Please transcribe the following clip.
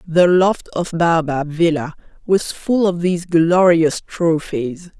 The loft of Baobab Villa was full of these glorious trophies.